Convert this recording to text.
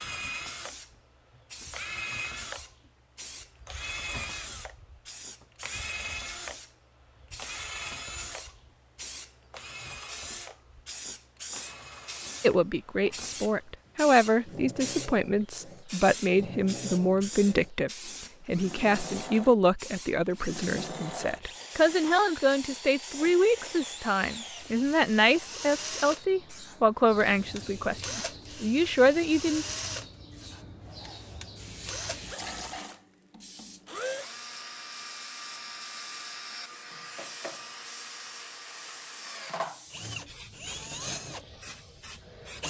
It would be great sport. However, these disappointments but made him the more vindictive, and he cast an evil look at the other prisoners and said, "Cousin Helen's going to stay 3 weeks this time. Isn't that nice?" asked Elsie, while Clover anxiously questioned, "Are you sure that you didn't..."